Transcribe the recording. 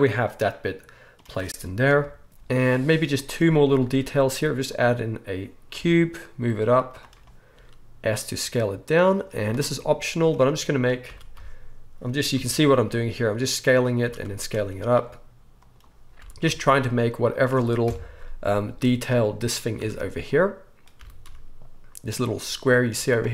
We have that bit placed in there. And maybe just 2 more little details here. Just add in a cube, move it up, S to scale it down. And this is optional, but I'm just going to make, you can see what I'm doing here. I'm just scaling it and then scaling it up. Just trying to make whatever little detail this thing is over here. This little square you see over here.